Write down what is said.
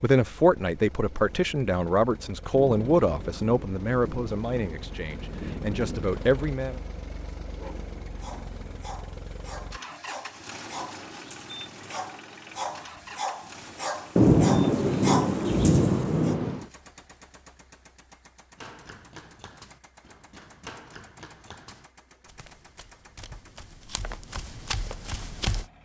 Within a fortnight, they put a partition down Robertson's coal and wood office and opened the Mariposa Mining Exchange, and just about every man...